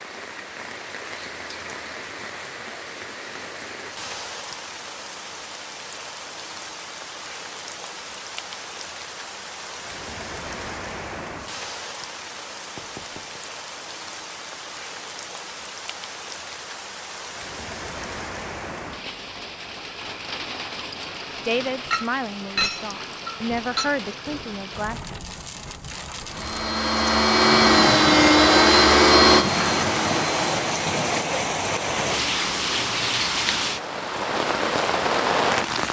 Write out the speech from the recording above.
David smilingly looked on. He never heard the clinking of glasses.